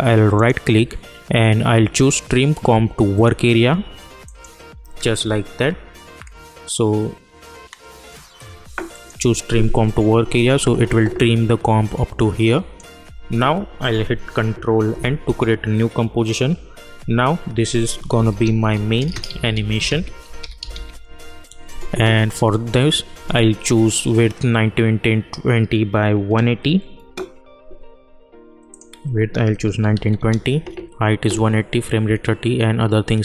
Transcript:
I'll right click and I'll choose trim comp to work area, just like that. So choose trim comp to work area, so it will trim the comp up to here. Now I'll hit Ctrl N to create a new composition. Now this is gonna be my main animation, and for this I'll choose width 1920 by 180. Width I'll choose 1920, height is 180, frame rate 30, and other things